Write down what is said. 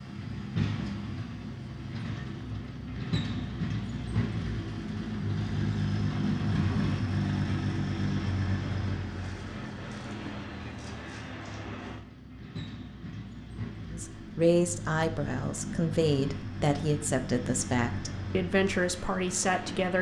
Raised eyebrows conveyed that he accepted this fact. The adventurous party sat together